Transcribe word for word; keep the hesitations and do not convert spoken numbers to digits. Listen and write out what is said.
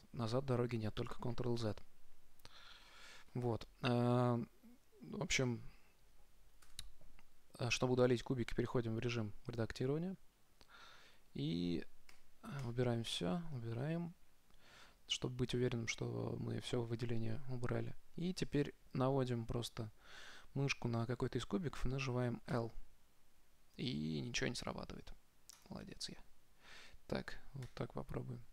Назад дороги нет, только контрол зет. Вот. В общем, чтобы удалить кубики, переходим в режим редактирования. И убираем все, убираем, чтобы быть уверенным, что мы все выделение убрали. И теперь наводим просто мышку на какой-то из кубиков и нажимаем L. И ничего не срабатывает. Молодец я. Так, вот так попробуем.